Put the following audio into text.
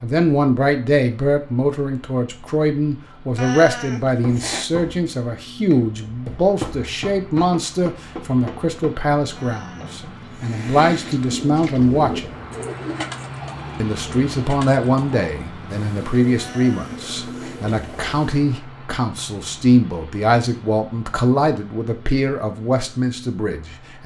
Then one bright day, Bert, motoring towards Croydon, was arrested by the insurgents of a huge, bolster-shaped monster from the Crystal Palace grounds, and obliged to dismount and watch it. In the streets upon that one day, and in the previous 3 months, and a county council steamboat, the Isaac Walton, collided with a pier of Westminster Bridge,